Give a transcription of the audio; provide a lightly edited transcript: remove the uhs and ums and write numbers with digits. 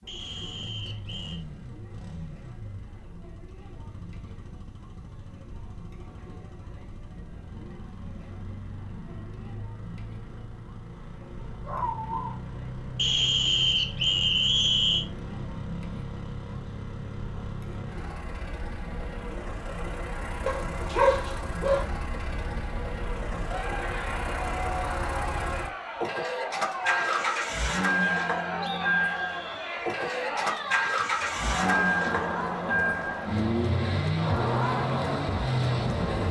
(no speech)